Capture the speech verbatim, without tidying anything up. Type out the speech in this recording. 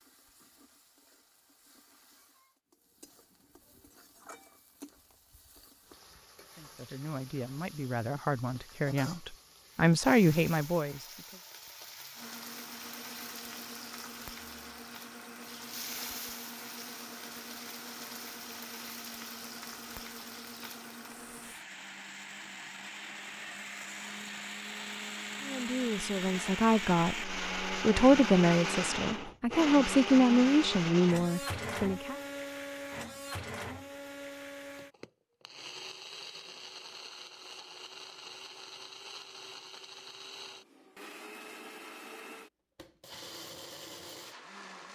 Such a new idea might be rather a hard one to carry out. I'm sorry you hate my boys. I do with servants like I've got. We're told of the married sister. I can't help seeking admiration anymore from the cat.